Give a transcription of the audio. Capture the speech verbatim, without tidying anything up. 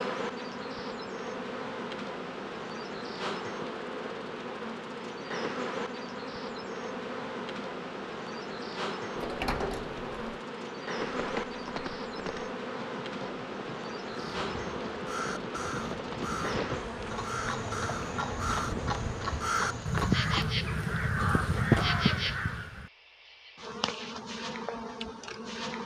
(no speech)